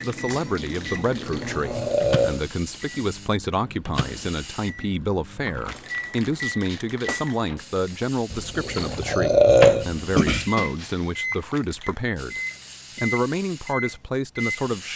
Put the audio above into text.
The celebrity of the breadfruit tree and the conspicuous place it occupies in a Taipei bill of fare induces me to give it some length a general description of the tree and the various modes in which the fruit is prepared, and the remaining part is placed in a sort of